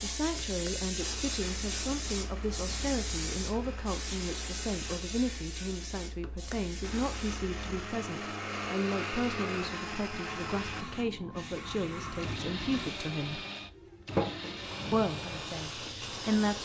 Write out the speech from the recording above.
The sanctuary and its fittings have something of this austerity in all the cults in which the saint or divinity to whom the sanctuary pertains is not conceived to be present, and make personal use of the property for the gratification of luxurious tastes imputed to him. Well, I say, in that